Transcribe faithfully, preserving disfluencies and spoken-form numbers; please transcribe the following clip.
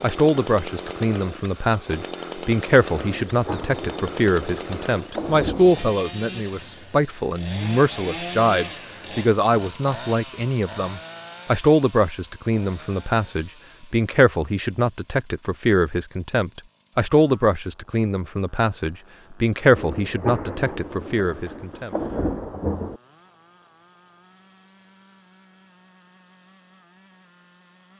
I stole the brushes to clean them from the passage, being careful he should not detect it for fear of his contempt. My schoolfellows met me with spiteful and merciless gibes, because I was not like any of them. I stole the brushes to clean them from the passage, being careful he should not detect it for fear of his contempt. I stole the brushes to clean them from the passage, being careful he should not detect it for fear of his contempt.